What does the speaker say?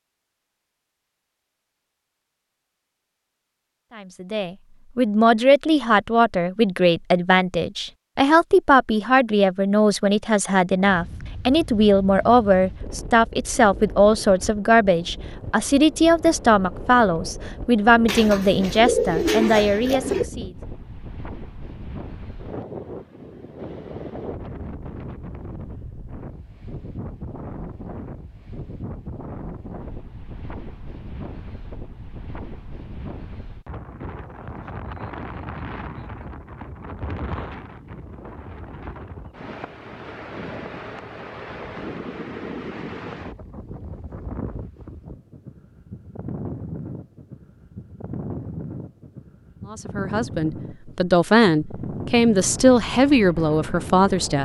Times a day, with moderately hot water with great advantage. A healthy puppy hardly ever knows when it has had enough, and it will, moreover, stuff itself with all sorts of garbage. Acidity of the stomach follows, with vomiting of the ingesta, and diarrhea succeeds. Loss of her husband, the Dauphin, came the still heavier blow of her father's death.